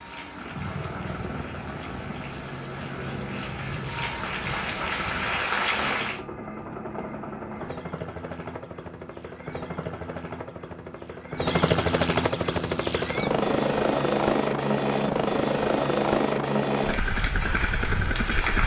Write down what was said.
(no speech)